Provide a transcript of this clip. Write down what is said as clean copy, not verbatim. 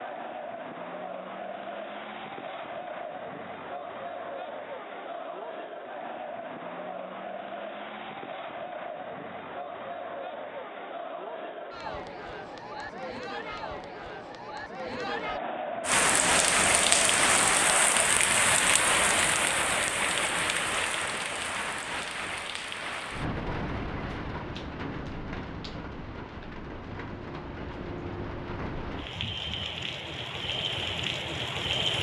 (no speech)